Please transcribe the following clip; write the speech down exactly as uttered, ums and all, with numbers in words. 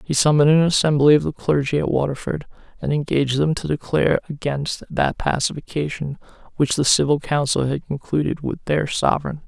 He summoned an assembly of the clergy at Waterford, and engaged them to declare against that pacification which the civil council had concluded with their sovereign.